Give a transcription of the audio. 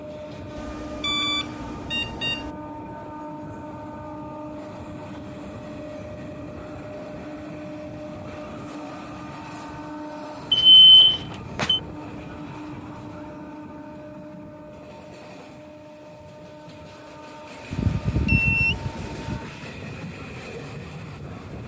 (no speech)